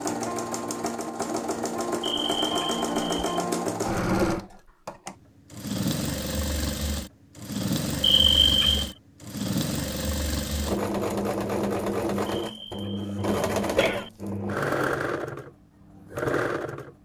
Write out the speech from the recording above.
(no speech)